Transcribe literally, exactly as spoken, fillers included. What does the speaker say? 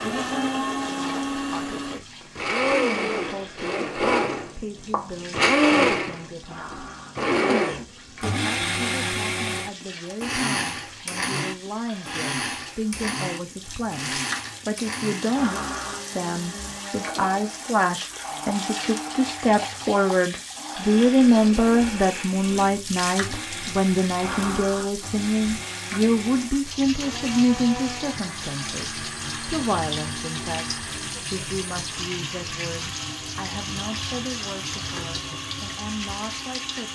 Pays his bills and good health. At the very time when he was lying here, thinking over his plan. But if you don't, then his eyes flashed and he took two steps forward. Do you remember that moonlight night when the nightingale was singing? You would be simply submitting to circumstances, to violence in fact, if we must use that word. I have not said a word before, and am not quite certain